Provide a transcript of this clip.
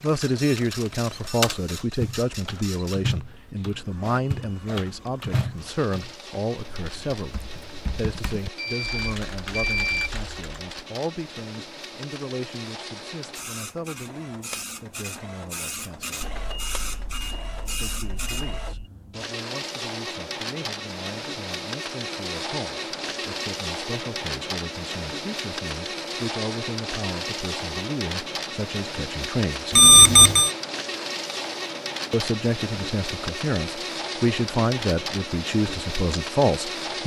Thus it is easier to account for falsehood if we take judgment to be a relation in which the mind and the various objects concerned all occur severally. That is to say, Desdemona and Loving and Cassio must all be things in the relation which subsists when Othello believes that Desdemona loves Cassio. Shakespeare's beliefs, but when once the beliefs are created, the mind can instantly recall, except in a special case where they concern future things which are within the power of the person believing, such as catching trains. If subjected to the test of coherence, we should find that, if we choose to suppose it false,